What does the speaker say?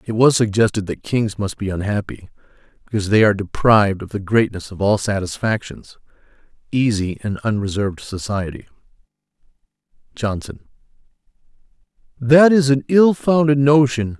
It was suggested that kings must be unhappy, because they are deprived of the greatness of all satisfactions, easy and unreserved society. Johnson. That is an ill-founded notion